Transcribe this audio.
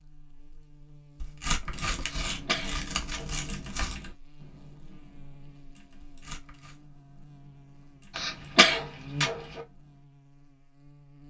(no speech)